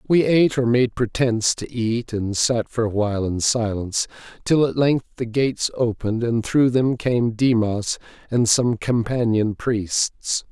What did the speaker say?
We ate or made pretence to eat, and sat for a while in silence, till at length the gates opened, and through them came Demas and some companion priests.